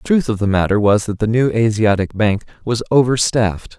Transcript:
Truth of the matter was that the new Asiatic Bank was overstaffed.